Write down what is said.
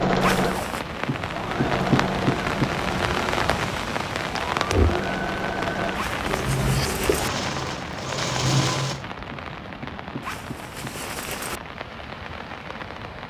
(no speech)